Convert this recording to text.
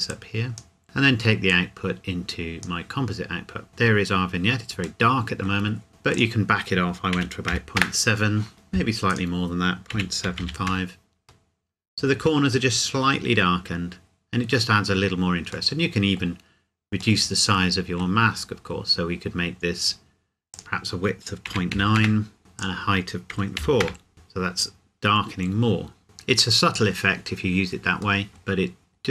this up here, and then take the output into my composite output. There is our vignette. It's very dark at the moment, but you can back it off. I went to about 0.7, maybe slightly more than that, 0.75. So the corners are just slightly darkened, and it just adds a little more interest. And you can even reduce the size of your mask, of course. So we could make this perhaps a width of 0.9 and a height of 0.4. So that's darkening more. It's a subtle effect if you use it that way, but it